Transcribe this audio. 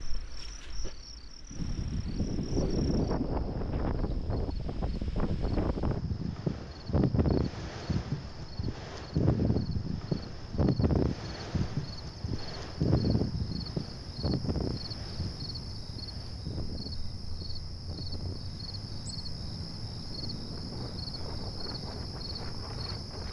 (no speech)